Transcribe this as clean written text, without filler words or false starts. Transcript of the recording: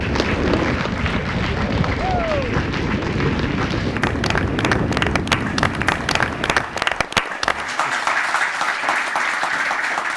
(no speech)